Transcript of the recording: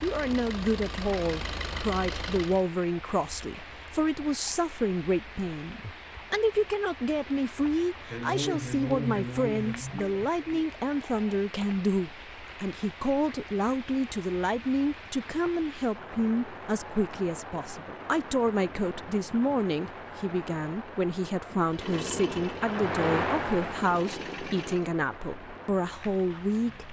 "You are no good at all," cried the Wolverine crossly, for it was suffering great pain. "And if you cannot get me free, I shall see what my friends, the lightning and thunder, can do." And he called loudly to the lightning to come and help him as quickly as possible. "I tore my coat this morning," he began, when he had found her sitting at the door of her house eating an apple. "For a whole week